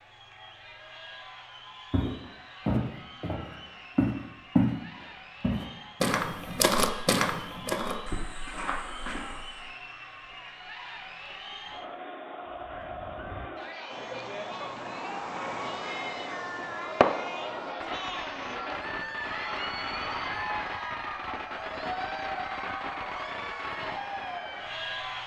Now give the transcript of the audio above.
(no speech)